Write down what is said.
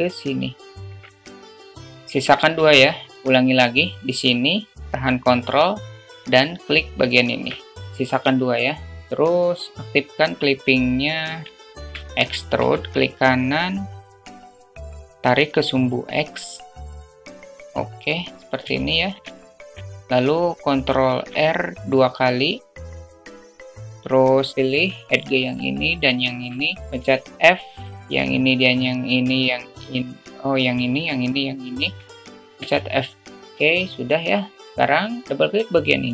ke sini. Sisakan 2 ya. Ulangi lagi di sini, tahan Ctrl dan klik bagian ini. Sisakan 2 ya. Terus aktifkan clippingnya, extrude, klik kanan, tarik ke sumbu X. Oke, seperti ini ya. Lalu Ctrl R 2 kali. Terus pilih edge yang ini dan yang ini, pencet F, yang ini dan yang ini, yang ini, pencet F. Oke, sudah ya. Sekarang double klik bagian ini.